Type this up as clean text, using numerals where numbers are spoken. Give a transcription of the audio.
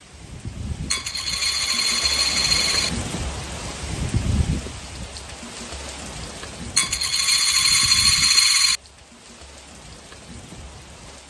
(no speech)